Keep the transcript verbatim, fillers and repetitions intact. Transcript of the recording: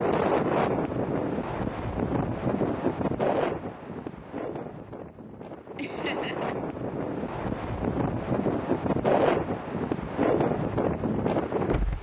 (no speech)